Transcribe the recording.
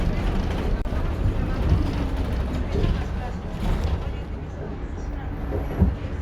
(no speech)